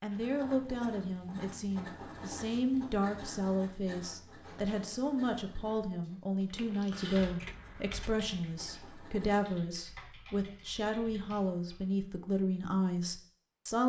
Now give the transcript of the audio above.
and there looked out at him, it seemed, the same dark sallow face that had so much appalled him only 2 nights ago, expressionless, cadaverous, with shadowy hollows beneath the glittering eyes.